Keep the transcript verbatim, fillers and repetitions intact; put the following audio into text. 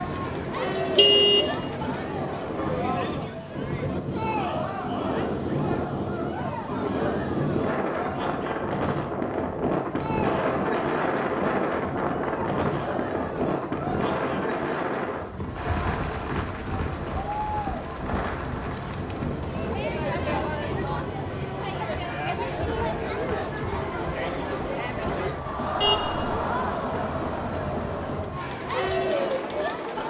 (no speech)